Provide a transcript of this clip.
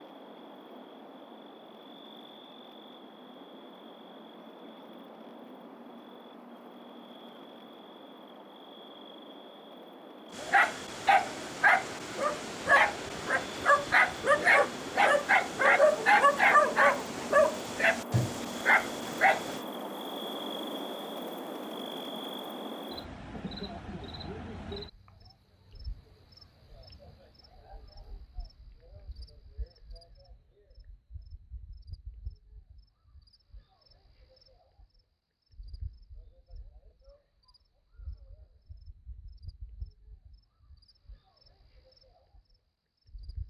(no speech)